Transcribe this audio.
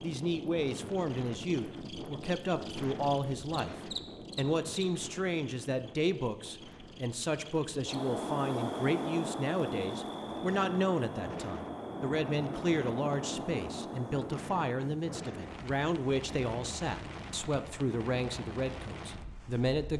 These neat ways formed in his youth were kept up through all his life. And what seems strange is that day books, and such books as you will find in great use nowadays, were not known at that time. The red men cleared a large space and built a fire in the midst of it, round which they all sat, swept through the ranks of the redcoats. The men at the